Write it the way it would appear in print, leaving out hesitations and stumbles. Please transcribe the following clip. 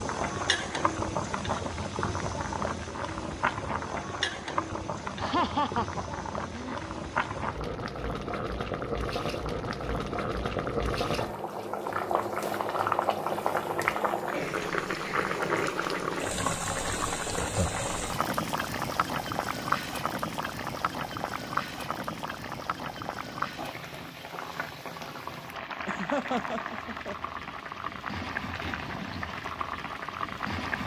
(no speech)